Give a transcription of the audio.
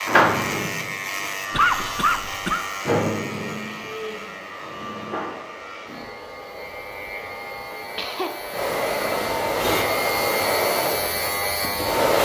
(no speech)